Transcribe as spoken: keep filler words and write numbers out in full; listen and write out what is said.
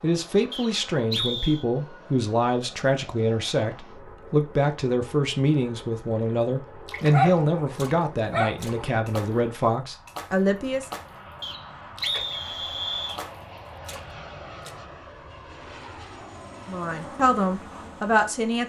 It is fatefully strange when people, whose lives tragically intersect, look back to their first meetings with one another, and Hale never forgot that night in the cabin of the Red Fox. Alypius? Mine. Tell them about Tinian.